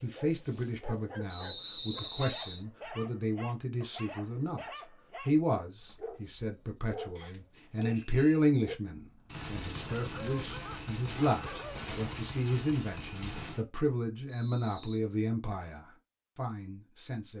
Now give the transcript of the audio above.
He faced the British public now with the question whether they wanted his secret or not. He was, he said perpetually, an imperial Englishman, and his first wish and his last was to see his invention the privilege and monopoly of the empire. Fine, sensible